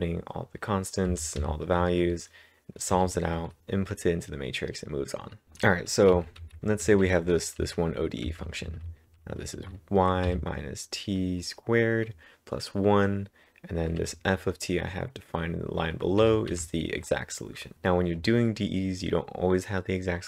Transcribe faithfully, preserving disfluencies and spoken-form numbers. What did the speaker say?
putting all the constants and all the values, it solves it out, inputs it into the matrix, and moves on. All right, so let's say we have this, this one O D E function. Now this is y minus t squared plus one, and then this f of t I have defined in the line below is the exact solution. Now when you're doing D Es, you don't always have the exact